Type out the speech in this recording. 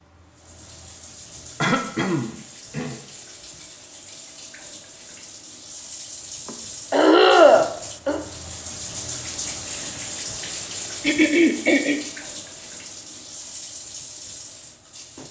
(no speech)